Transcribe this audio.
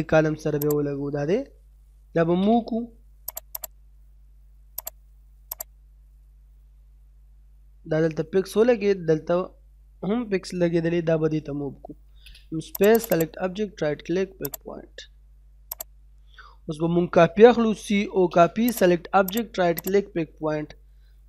کالم سره به ولګو دا دی دا به مو کو دا دلته پکس ولګي دلته هم پکس لګېدلې دا به دې ته موو کو سپیس سلیکټ آبجیکټ رائټ کلیک پک پوینټ اوس به مونږ کاپي اخلو سی او کاپي سلیکټ آبجیکټ رائټ کلیک پک پوینټ